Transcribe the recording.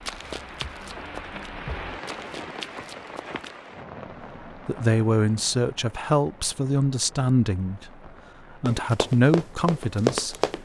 that they were in search of helps for the understanding, and had no confidence